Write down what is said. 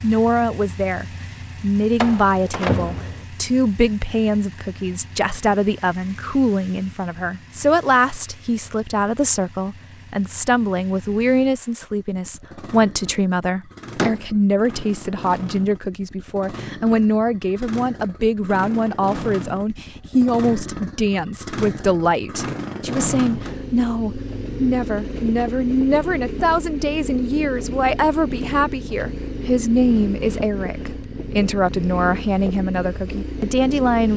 Nora was there, knitting by a table, 2 big pans of cookies just out of the oven cooling in front of her. So at last he slipped out of the circle and, stumbling with weariness and sleepiness, went to Tree Mother. Eric had never tasted hot ginger cookies before, and when Nora gave him one, a big round one all for his own, he almost danced with delight. She was saying, "No, never, never, never in 1,000 days and years will I ever be happy here." "His name is Eric," interrupted Nora, handing him another cookie. The dandelion